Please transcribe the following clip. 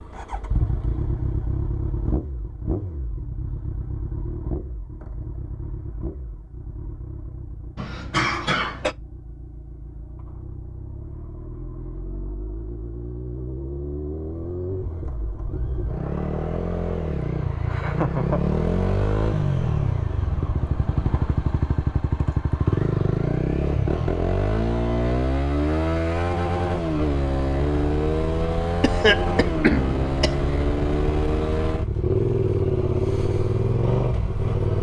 (no speech)